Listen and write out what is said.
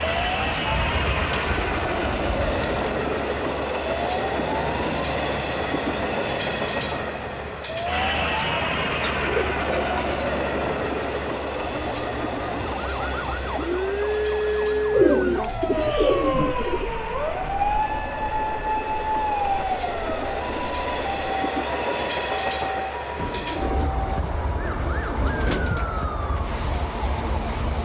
(no speech)